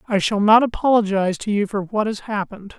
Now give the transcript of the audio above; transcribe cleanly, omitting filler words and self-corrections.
I shall not apologize to you for what has happened.